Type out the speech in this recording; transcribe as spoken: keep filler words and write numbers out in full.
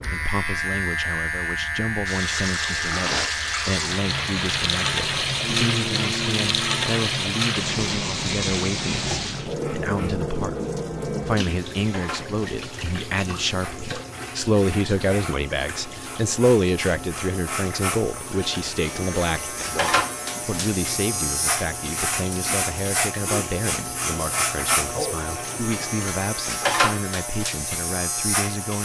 in pompous language, however, which jumbled one sentence into another, and at length grew disconnected. It made me understand that I was to leave the children altogether away from us, and out into the park. Finally, his anger exploded, and he added sharply. Slowly, he took out his money bags, and slowly attracted three hundred francs in gold, which he staked on the black wall. What really saved you was the fact that you proclaimed yourself a heretic and a barbarian, remarked the Frenchman with a smile. Two weeks' leave of absence, showing that my patrons had arrived three days ago